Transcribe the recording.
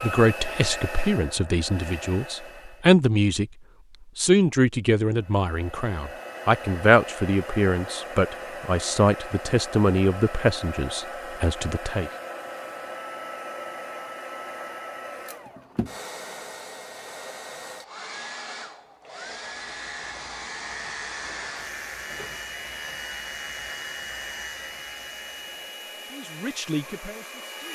The grotesque appearance of these individuals and the music soon drew together an admiring crowd. I can vouch for the appearance, but I cite the testimony of the passengers as to the taste. These richly capacious